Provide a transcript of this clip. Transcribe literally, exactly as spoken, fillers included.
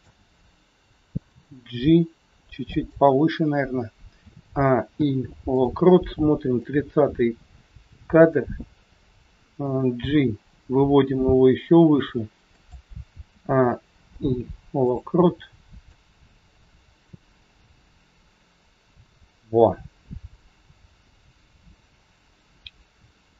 G чуть-чуть повыше, наверное. А, и локрот, смотрим тридцатый кадр. G, выводим его еще выше. А, и локрот. Во.